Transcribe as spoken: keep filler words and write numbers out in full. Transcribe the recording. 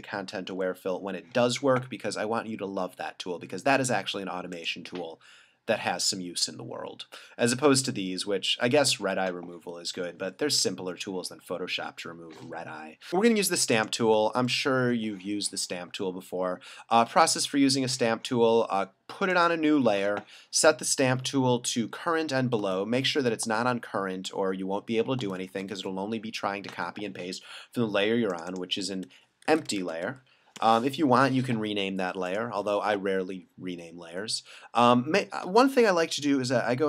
content aware fill when it does work, because I want you to love that tool, because that is actually an automation tool that has some use in the world, as opposed to these, which I guess red eye removal is good, but there's simpler tools than Photoshop to remove red eye. We're going to use the stamp tool. I'm sure you've used the stamp tool before. Uh, process for using a stamp tool, uh, put it on a new layer, set the stamp tool to current and below, make sure that it's not on current or you won't be able to do anything because it'll only be trying to copy and paste from the layer you're on, which is an empty layer. Um, if you want, you can rename that layer, although I rarely rename layers. Um, may, one thing I like to do is that I go